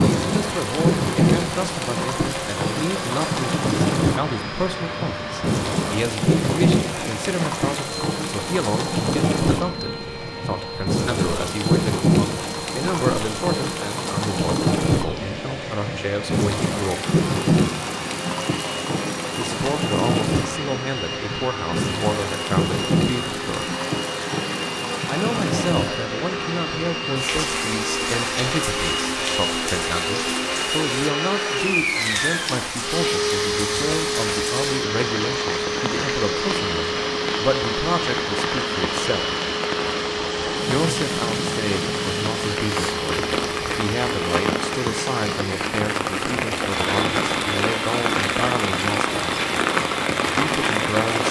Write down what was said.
Christopher Ward began testifying that he did not wish to recount his personal comments. He has been commissioned to consider matters so he alone can get adopted, thought Prince Andrew as he waited on a number of important and unimportant people in Arachev's waiting room. His support were almost single-handed a poorhouse order that founded Petersburg. I know myself that one cannot help one's sympathies and antipathies, thought Prince Andrew, so we will not do present my proposal to the return of the army regulations to the Emperor personally, but the project will speak for itself. Joseph Alceste was not in Petersburg. He had of late stood aside from the affairs of the Petersburg armies and lived all entirely in Moscow. People in Grand